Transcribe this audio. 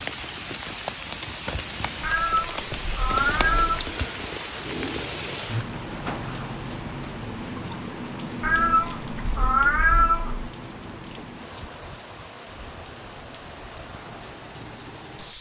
(no speech)